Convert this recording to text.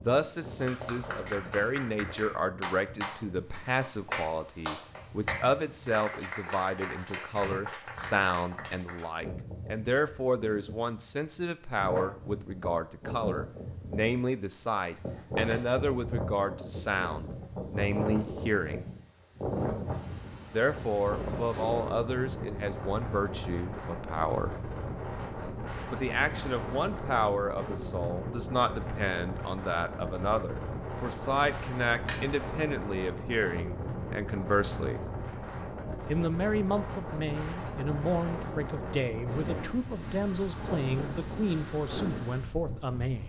Thus the senses of their very nature are directed to the passive quality, which of itself is divided into color, sound, and the like, and therefore there is one sensitive power with regard to color, namely the sight, and another with regard to sound, namely hearing. Therefore, above all others it has one virtue or power. But the action of one power of the soul does not depend on that of another, for sight can act independently of hearing, and conversely. In the merry month of May, in a morn to break of day, with a troop of damsels playing, the queen forsooth went forth a May.